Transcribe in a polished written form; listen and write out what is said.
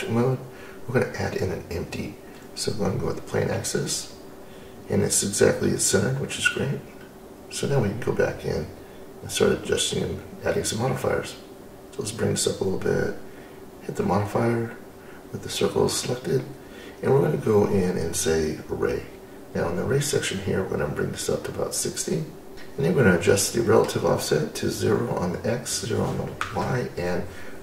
mode, we're going to add in an empty. So we're going to go with the plane axis, and it's exactly centered, which is great. So now we can go back in and start adjusting and adding some modifiers. So let's bring this up a little bit, hit the modifier with the circles selected, and we're going to go in and say array. Now in the array section here, we're going to bring this up to about 60, and then we're going to adjust the relative offset to 0 on the X, 0 on the Y, and